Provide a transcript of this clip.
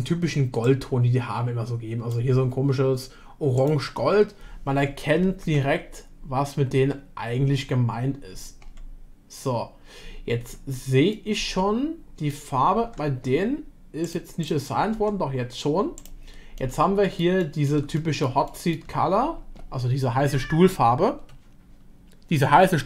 typischen Goldton, die Haare immer so geben. Also hier so ein komisches Orange-Gold. Man erkennt direkt, was mit denen eigentlich gemeint ist. So, jetzt sehe ich schon, die Farbe bei denen ist jetzt nicht designt worden, doch jetzt schon. Jetzt haben wir hier diese typische Hot Seat Color, also diese heiße Stuhlfarbe. Diese heiße